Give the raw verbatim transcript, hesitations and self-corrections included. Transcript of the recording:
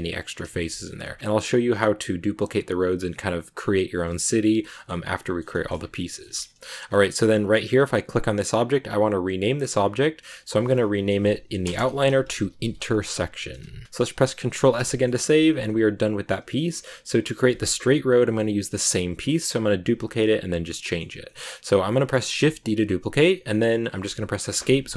any extra faces in there. And I'll show you how to duplicate the roads and kind of create your own city um, after we create all the pieces. All right, so then right here, if I click on this object, I want to rename this object. So I'm going to rename it in the outliner to intersection. So let's press Control S again to save, and we are done with that piece. So to create the straight road, I'm going to use the same piece. So I'm going to duplicate it and then just change it. So I'm going to press Shift D to duplicate, and then I'm just going to press Escape. So